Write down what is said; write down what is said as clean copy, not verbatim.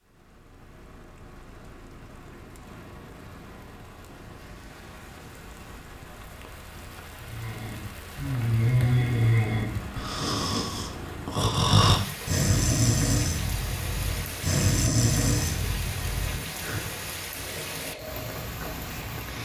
(no speech)